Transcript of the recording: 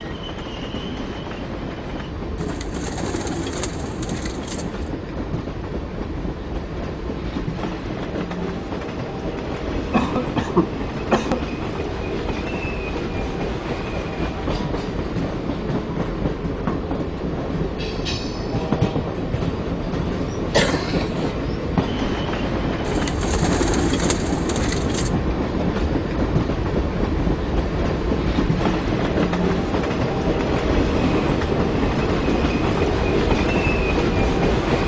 (no speech)